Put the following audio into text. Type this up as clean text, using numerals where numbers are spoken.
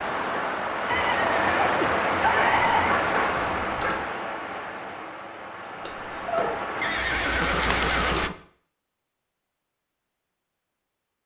(no speech)